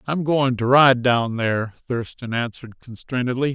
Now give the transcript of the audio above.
"I'm going to ride down there," Thurston answered constrainedly.